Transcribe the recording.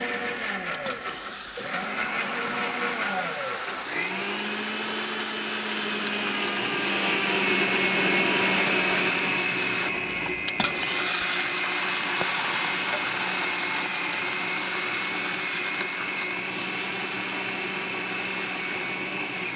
(no speech)